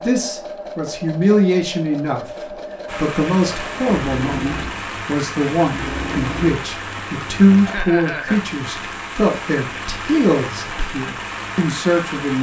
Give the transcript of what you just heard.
This was humiliation enough, but the most horrible moment was the one in which the two poor creatures felt their tails appear in search of a